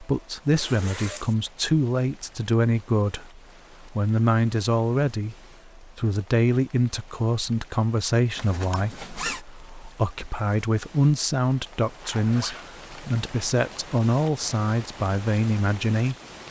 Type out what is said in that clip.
But this remedy comes too late to do any good, when the mind is already, through the daily intercourse and conversation of life, occupied with unsound doctrines and beset on all sides by vain imagining.